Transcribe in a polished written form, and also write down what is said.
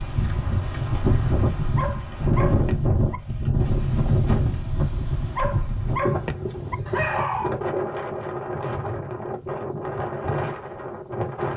(no speech)